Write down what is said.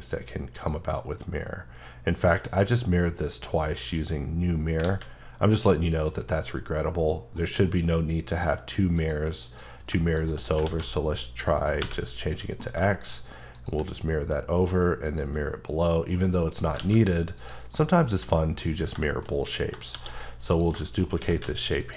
that can come about with mirror. In fact, I just mirrored this twice using new mirror. I'm just letting you know that that's regrettable. There should be no need to have two mirrors to mirror this over. So let's try just changing it to X. We'll just mirror that over and then mirror it below. Even though it's not needed, sometimes it's fun to just mirror both shapes. So we'll just duplicate this shape